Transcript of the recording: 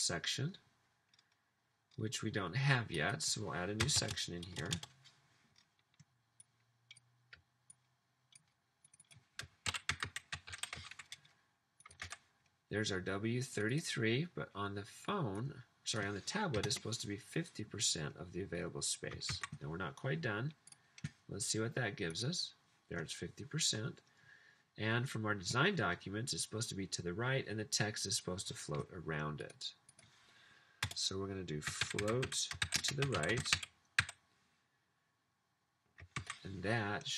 section, which we don't have yet, so we'll add a new section in here. There's our W33, but on the phone, sorry, on the tablet, it's supposed to be 50% of the available space. And we're not quite done. Let's see what that gives us. There it's 50%. And from our design documents, it's supposed to be to the right, and the text is supposed to float around it. So we're going to do float to the right, and that